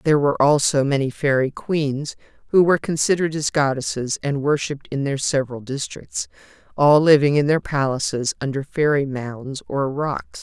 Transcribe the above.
There were also many fairy queens who were considered as goddesses and worshipped in their several districts, all living in their palaces under fairy mounds or rocks.